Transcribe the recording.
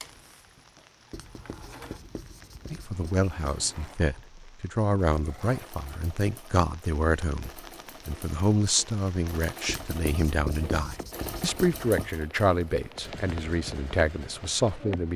Wait for the well house and fit to draw around the bright fire and thank God they were at home, and for the homeless, starving wretch to lay him down and die. This brief direction of Charlie Bates and his recent antagonist was softly and